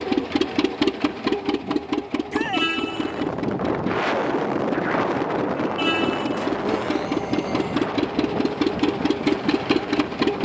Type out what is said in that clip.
(no speech)